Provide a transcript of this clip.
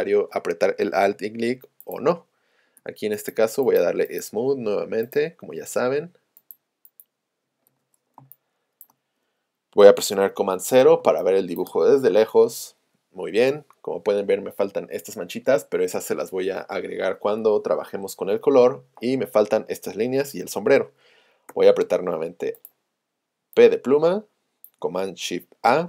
apretar el Alt y clic o no. Aquí en este caso voy a darle Smooth nuevamente, como ya saben. Voy a presionar Command 0 para ver el dibujo desde lejos. Muy bien, como pueden ver me faltan estas manchitas, pero esas se las voy a agregar cuando trabajemos con el color. Y me faltan estas líneas y el sombrero. Voy a apretar nuevamente P de pluma, Command Shift A.